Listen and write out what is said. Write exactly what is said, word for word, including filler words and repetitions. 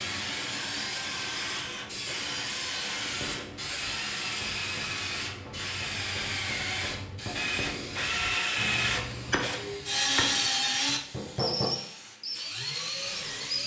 (no speech)